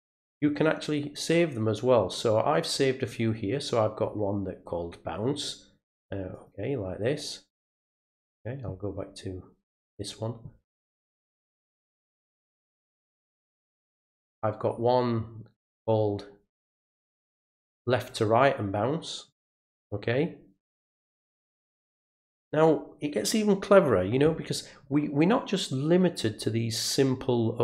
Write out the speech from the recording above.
you can actually save them as well. So I've saved a few here. So I've got one that called bounce. Okay, like this. Okay, I'll go back to this one. I've got one called left to right and bounce. Okay. Now it gets even cleverer, you know, because we're not just limited to these simple